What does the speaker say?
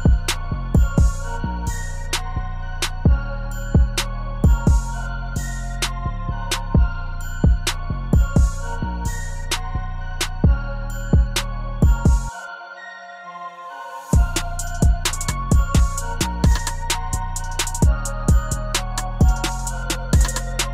(no speech)